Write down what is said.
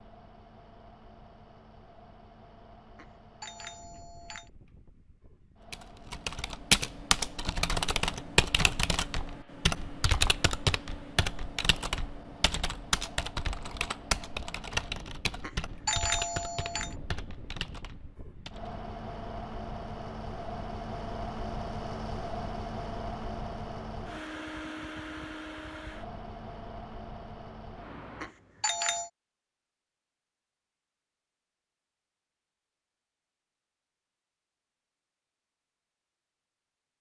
(no speech)